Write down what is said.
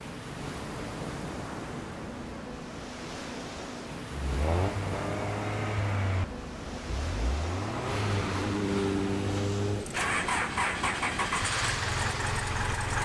(no speech)